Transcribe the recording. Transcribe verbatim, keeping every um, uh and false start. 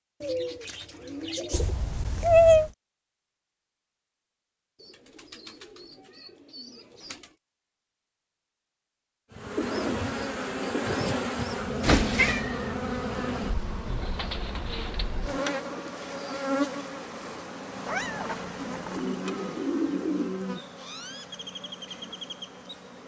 (no speech)